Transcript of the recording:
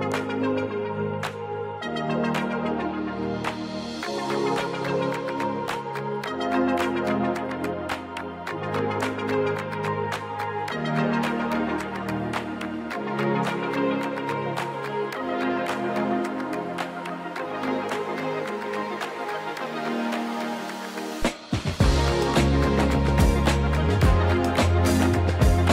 (no speech)